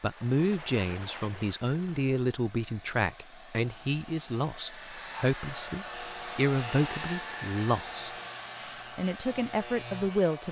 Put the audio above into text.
but move James from his own dear little beaten track, and he is lost, hopelessly, irrevocably lost. And it took an effort of the will to